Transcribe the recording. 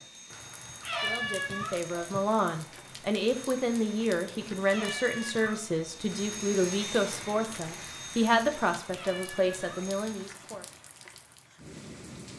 Still dipped in favor of Milan, and if within the year he could render certain services to Duke Ludovico Sforza, he had the prospect of a place at the Milanese court.